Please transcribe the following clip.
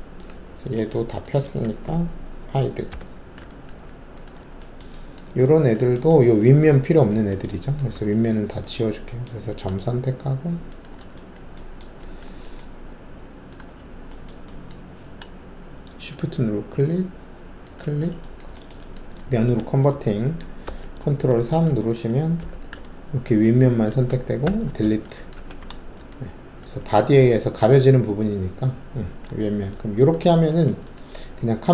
얘도 다 폈으니까 하이드. 요런 애들도 요 윗면 필요 없는 애들이죠. 그래서 윗면은 다 지워줄게요. 그래서 점 선택하고 Shift 누르고 클릭 면으로 컨버팅 컨트롤 3 누르시면 이렇게 윗면만 선택되고 딜리트. 그래서 바디에서 가려지는 부분이니까 윗면. 그럼 이렇게 하면은 그냥